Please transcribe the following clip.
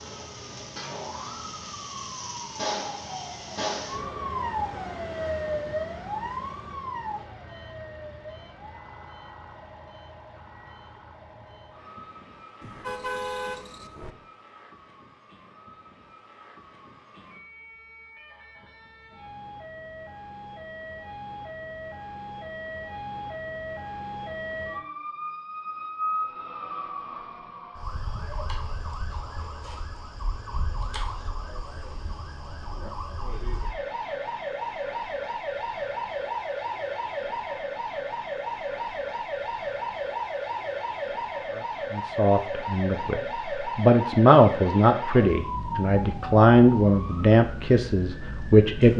Soft and liquid. But its mouth was not pretty, and I declined one of the damp kisses which it